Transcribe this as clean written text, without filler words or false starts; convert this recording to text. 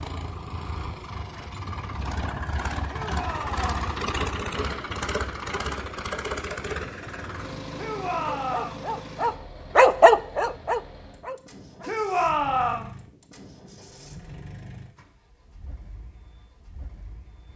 (no speech)